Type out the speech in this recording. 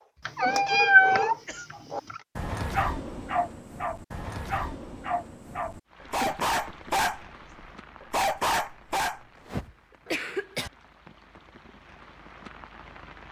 (no speech)